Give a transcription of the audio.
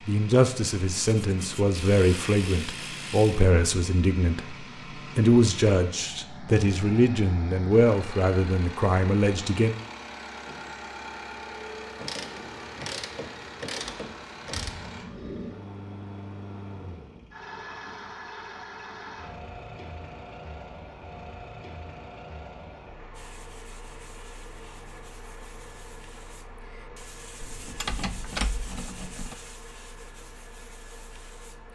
The injustice of his sentence was very flagrant. All Paris was indignant, and it was judged that his religion and wealth, rather than the crime alleged against him,